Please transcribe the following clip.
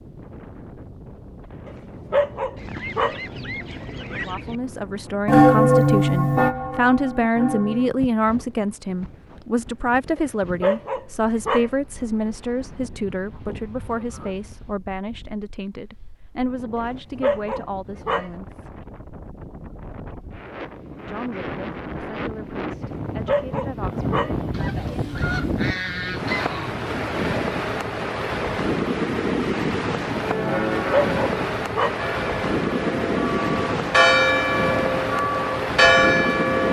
The lawfulness of restoring the Constitution, found his barons immediately in arms against him, was deprived of his liberty, saw his favorites, his ministers, his tutor, butchered before his face, or banished and detainted, and was obliged to give way to all this violence. John Wycliffe, a secular priest, educated at Oxford,